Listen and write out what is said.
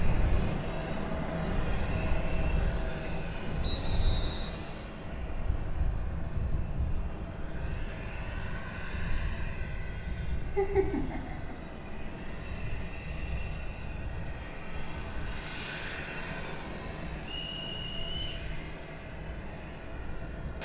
(no speech)